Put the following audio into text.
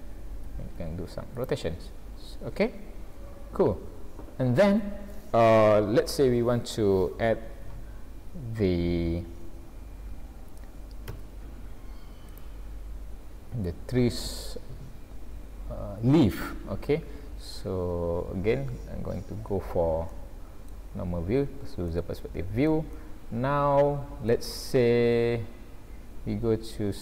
You can do some rotations. Okay, cool. And then let's say we want to add the trees leaf. Okay, so again I'm going to go for normal view, user perspective view. Now let's say we go to